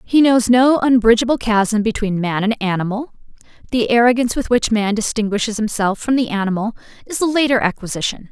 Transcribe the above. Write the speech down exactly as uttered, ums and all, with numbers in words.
He knows no unbridgeable chasm between man and animal. The arrogance with which man distinguishes himself from the animal is the later acquisition.